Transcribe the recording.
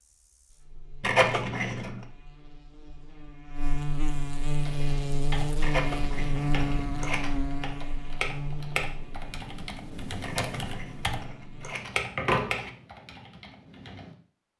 (no speech)